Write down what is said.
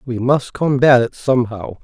We must combat it somehow.